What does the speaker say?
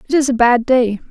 It is a bad day.